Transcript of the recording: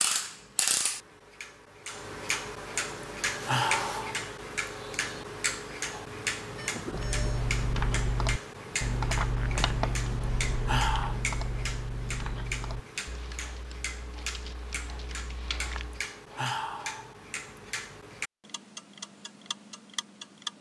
(no speech)